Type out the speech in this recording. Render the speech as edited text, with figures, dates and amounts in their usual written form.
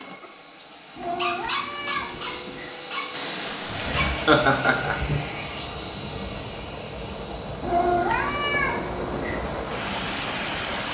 (no speech)